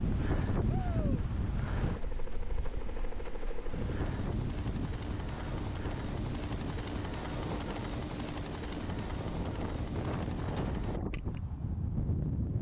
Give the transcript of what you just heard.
(no speech)